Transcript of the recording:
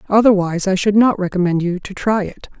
Otherwise, I should not recommend you to try it.